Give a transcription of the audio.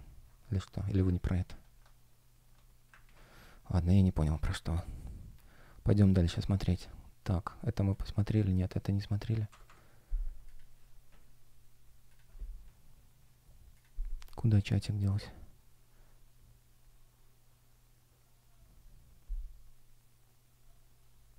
Или что? Или вы не про это? Ладно, я не понял, про что. Пойдем дальше смотреть. Так, это мы посмотрели. Нет, это не смотрели. Куда чатик делся?